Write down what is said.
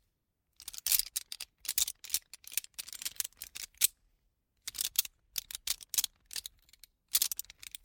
(no speech)